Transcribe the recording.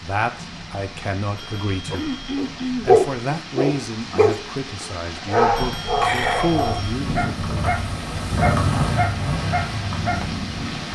That I cannot agree to. And for that reason I have criticized your book full of beautiful